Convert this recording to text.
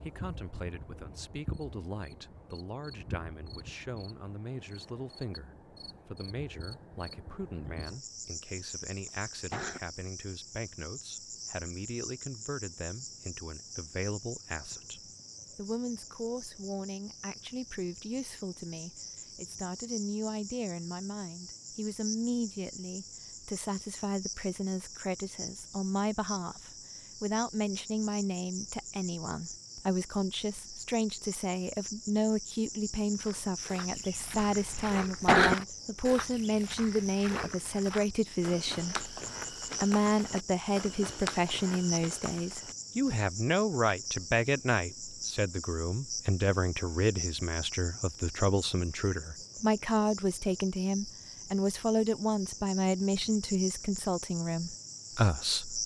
He contemplated with unspeakable delight the large diamond which shone on the Major's little finger. For the Major, like a prudent man, in case of any accident happening to his banknotes, had immediately converted them into an available asset. The woman's coarse warning actually proved useful to me. It started a new idea in my mind. He was immediately to satisfy the prisoner's creditors on my behalf, without mentioning my name to anyone. I was conscious, strange to say, of no acutely painful suffering at this saddest time of my life. The porter mentioned the name of a celebrated physician, a man at the head of his profession in those days. "You have no right to beg at night," said the groom, endeavoring to rid his master of the troublesome intruder. My card was taken to him, and was followed at once by my admission to his consulting room. Us,